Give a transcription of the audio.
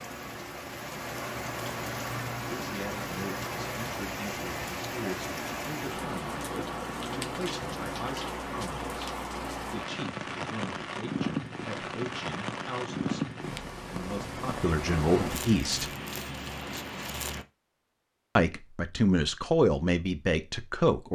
General in the East. Like bituminous coil may be baked to coke